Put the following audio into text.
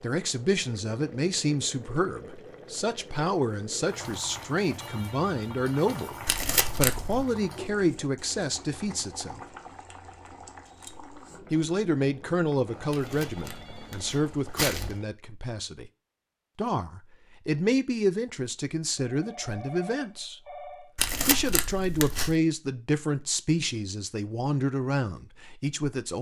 Their exhibitions of it may seem superb. Such power and such restraint combined are noble, but a quality carried to excess defeats itself. He was later made colonel of a colored regiment and served with credit in that capacity. Dar, it may be of interest to consider the trend of events. We should have tried to appraise the different species as they wandered around, each with its own